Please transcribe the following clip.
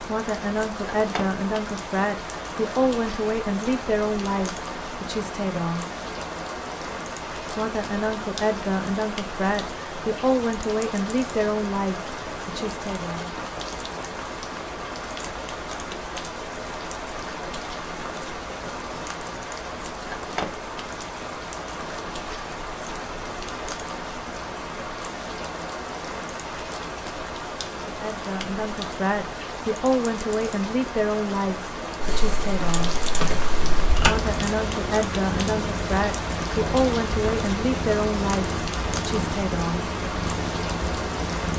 Mother and Uncle Edgar and Uncle Fred, they all went away and lived their own lives, but she stayed on. Mother and Uncle Edgar and Uncle Fred, they all went away and lived their own lives, but she stayed on. Edgar and Uncle Fred, they all went away and lived their own lives, but she stayed on. Mother and Uncle Edgar and Uncle Fred, they all went away and lived their own lives, but she stayed on.